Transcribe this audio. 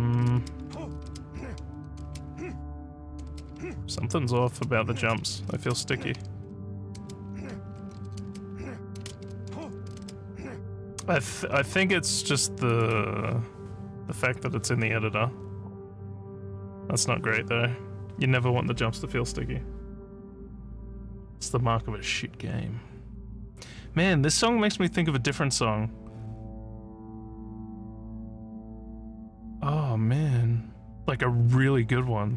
Something's off about the jumps. I feel sticky. I think it's just the fact that it's in the editor. That's not great though. You never want the jumps to feel sticky. It's the mark of a shit game. Man, this song makes me think of a different song. Oh man, like a really good one.